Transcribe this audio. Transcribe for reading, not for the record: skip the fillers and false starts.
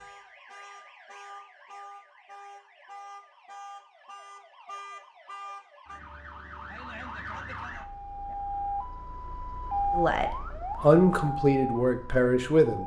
Let uncompleted work perish with him.